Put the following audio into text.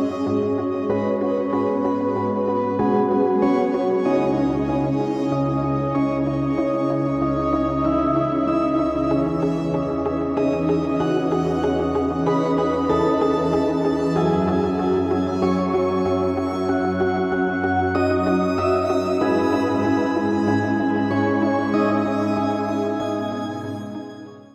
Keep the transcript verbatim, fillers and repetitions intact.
(no speech)